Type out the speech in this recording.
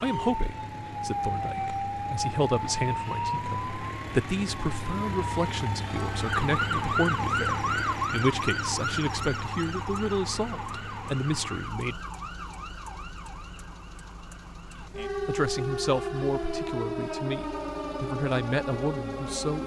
I am hoping, said Thorndyke, as he held up his hand for my teacup, that these profound reflections of yours are connected with the Hornby affair, in which case I should expect to hear that the riddle is solved, and the mystery made. Addressing himself more particularly to me, never had I met a woman who so